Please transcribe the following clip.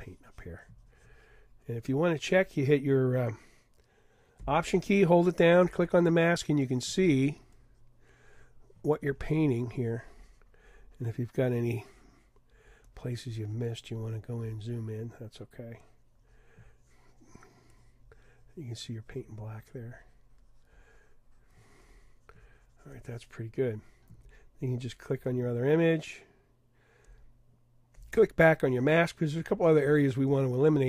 paint up here. And if you want to check, you hit your Option key, hold it down, click on the mask, and you can see what you're painting here. And if you've got any places you've missed, you want to go in and zoom in, that's okay. You can see you're painting black there. All right, that's pretty good. You can just click on your other image, click back on your mask, because there's a couple other areas we want to eliminate.